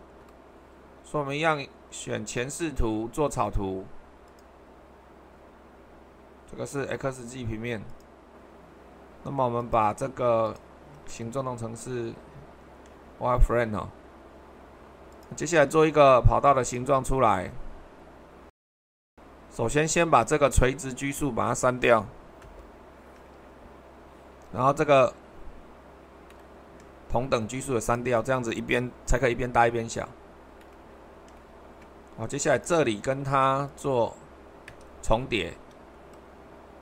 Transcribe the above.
所以我们一样选前视图做草图，这个是 XG 平面。那么我们把这个形状弄成是 wireframe 哦。接下来做一个跑道的形状出来。首先把这个垂直拘束把它删掉，然后这个同等拘束的删掉，这样子一边才可以一边大一边小。好，接下来这里跟它做重叠，